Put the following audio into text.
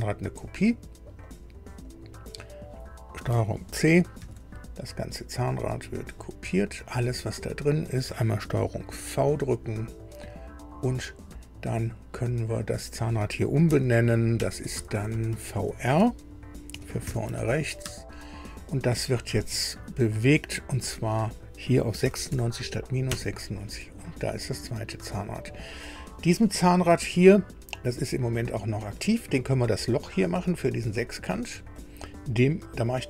hat eine Kopie. Steuerung C. Das ganze Zahnrad wird kopiert. Alles, was da drin ist, einmal Steuerung V drücken und dann können wir das Zahnrad hier umbenennen. Das ist dann VR für vorne rechts. Und das wird jetzt bewegt und zwar hier auf 96 statt minus 96. Und da ist das zweite Zahnrad. Diesem Zahnrad hier, das ist im Moment auch noch aktiv, den können wir das Loch hier machen für diesen Sechskant. Da mache ich